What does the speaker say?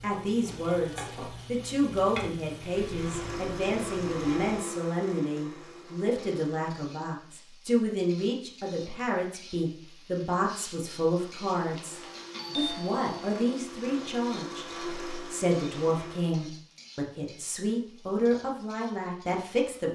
At these words, the two golden-haired pages, advancing with immense solemnity, lifted the lacquer box to within reach of the parrot's beak. The box was full of cards. "With what are these three charged?" said the Dwarf King. Delicate, sweet odor of lilac that fixed the